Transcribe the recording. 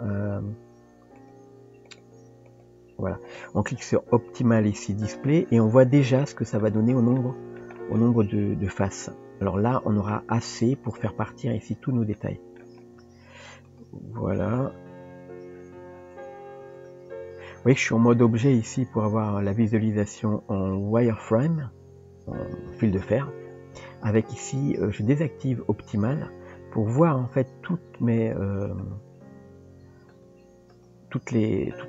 Voilà, on clique sur Optimal ici Display et on voit déjà ce que ça va donner au nombre de faces. Alors là, on aura assez pour faire partir ici tous nos détails. Voilà. Vous voyez que je suis en mode objet ici pour avoir la visualisation en wireframe, en fil de fer. Avec ici, je désactive Optimal pour voir en fait toutes les